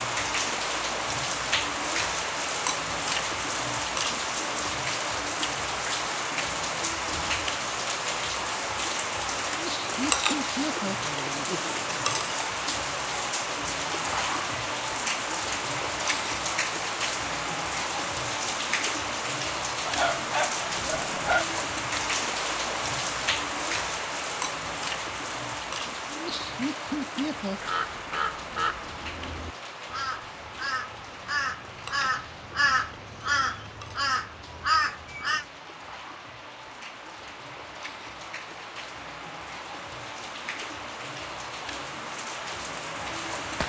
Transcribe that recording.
(no speech)